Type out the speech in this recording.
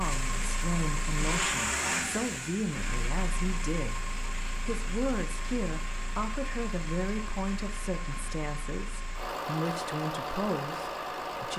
Exclaimed in motion so vehemently as he did. His words here offered her the very point of circumstances in which to interpose, but she